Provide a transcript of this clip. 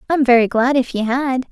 I'm very glad if you had.